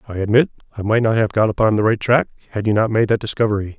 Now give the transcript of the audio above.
I admit I might not have got upon the right track had you not made that discovery.